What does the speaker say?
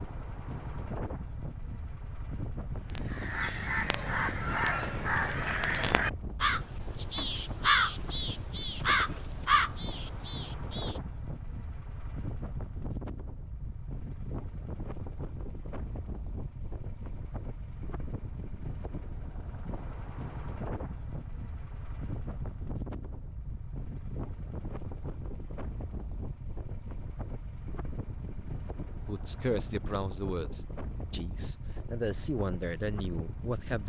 would scarcely pronounce the words. Jeez, and then she wondered anew what have